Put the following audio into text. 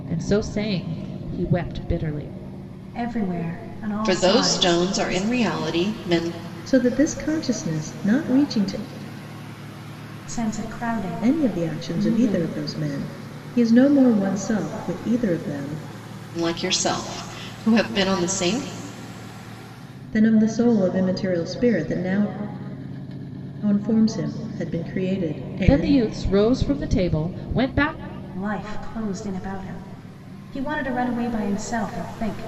and so saying, he wept bitterly. Everywhere, on all sides. For those stones are in reality men. So that this consciousness, not reaching to sense of crowding any of the actions of either of those men, he is no more oneself with either of them. Like yourself, who have been on the same than of the soul of immaterial spirit that now informs him had been created. And then the youths rose from the table, went back. Life closed in about him. He wanted to run away by himself and think.